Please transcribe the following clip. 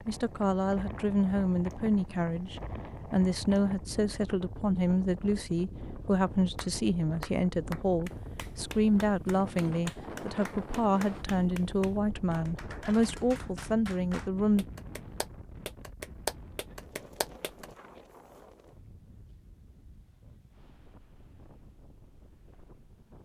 Mr. Carlyle had driven home in the pony carriage, and the snow had so settled upon him that Lucy, who happened to see him as he entered the hall, screamed out laughingly that her papa had turned into a white man. A most awful thundering at the room